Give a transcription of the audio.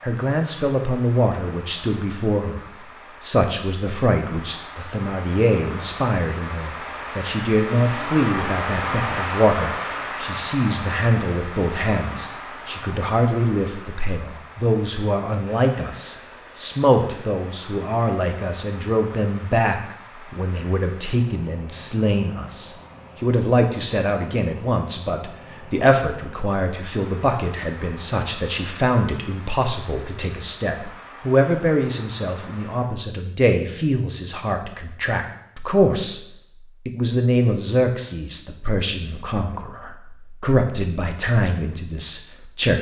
Her glance fell upon the water which stood before her. Such was the fright which the Thénardier inspired in her, that she dared not flee without that bucket of water. She seized the handle with both hands. She could hardly lift the pail. Those who are unlike us smote those who are like us and drove them back when they would have taken and slain us. He would have liked to set out again at once, but the effort required to fill the bucket had been such that she found it impossible to take a step. Whoever buries himself in the opposite of day feels his heart contract. Of course, it was the name of Xerxes, the Persian conqueror, corrupted by time into this